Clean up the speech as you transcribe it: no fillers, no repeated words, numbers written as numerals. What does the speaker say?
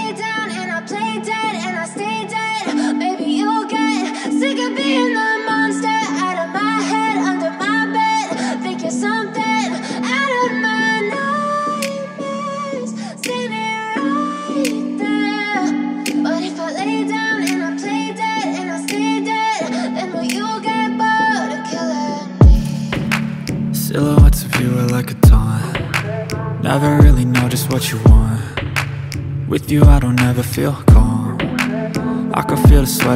down and I play dead and I stay dead. Maybe you'll get sick of being the monster out of my head, under my bed. Think you're something out of my nightmares, standing right there. But if I lay down and I play dead and I stay dead, then will you get bored of killing me? Silhouettes of you are like a taunt. Never really know just what you want. With you I don't ever feel calm. I can feel the sweat